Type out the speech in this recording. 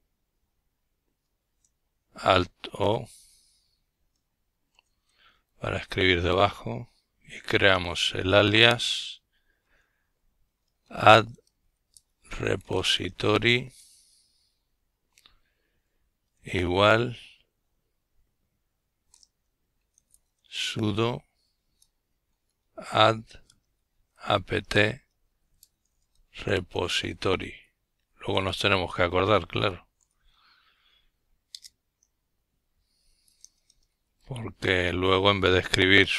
Alt O para escribir debajo y creamos el alias add repository igual sudo add apt repository. Luego nos tenemos que acordar, claro, porque luego en vez de escribir